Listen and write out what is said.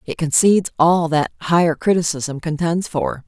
It concedes all that higher criticism contends for.